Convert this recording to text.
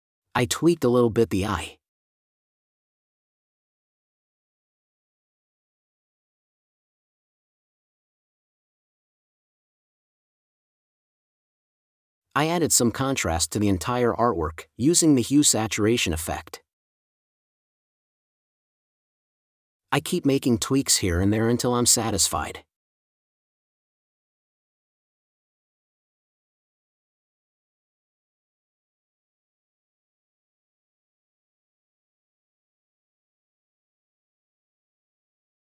I tweaked a little bit the eye. I added some contrast to the entire artwork using the hue saturation effect. I keep making tweaks here and there until I'm satisfied.